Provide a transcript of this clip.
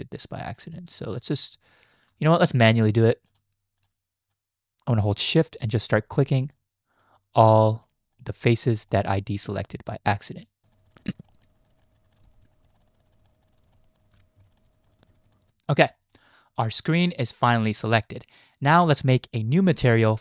selected this by accident. So let's just, you know what, let's manually do it. I'm gonna hold Shift and just start clicking all the faces that I deselected by accident. Okay, our screen is finally selected. Now let's make a new material